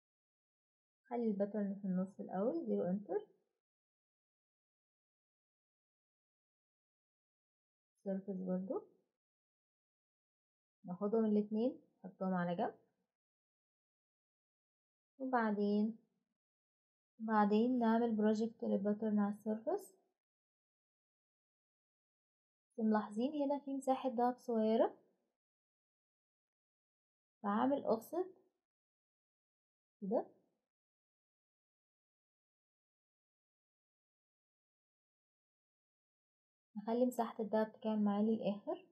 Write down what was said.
خلي الباترن في النص الاول 0 انتر، سيرفيس برضو ناخدهم الاتنين نحطهم على جنب، وبعدين نعمل بروجكت للباترن على السيرفيس. ملاحظين هنا في مساحة ضغط صغيرة، بعمل اوفست كده نخلي مساحة الضغط كام معايا للآخر.